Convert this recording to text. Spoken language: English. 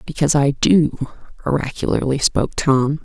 because I do, oracularly spoke Tom.